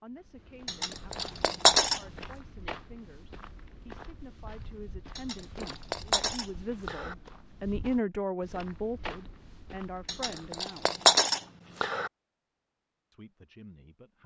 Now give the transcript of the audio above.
On this occasion, after taking the card twice in his fingers, he signified to his attendant imp that he was visible, and the inner door was unbolted, and our friend announced. Sweep the chimney, but